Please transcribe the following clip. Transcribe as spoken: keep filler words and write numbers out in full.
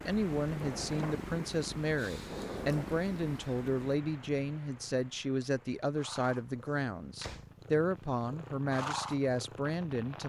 anyone had seen the Princess Mary, and Brandon told her Lady Jane had said she was at the other side of the grounds. Thereupon, Her Majesty asked Brandon to